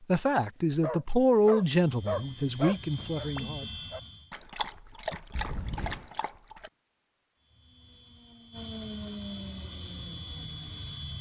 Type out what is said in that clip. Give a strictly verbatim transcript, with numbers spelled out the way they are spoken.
The fact is that the poor old gentleman, with his weak and fluttering heart,